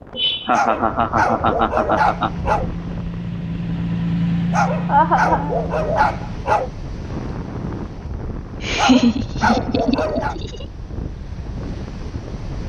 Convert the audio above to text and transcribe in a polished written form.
(no speech)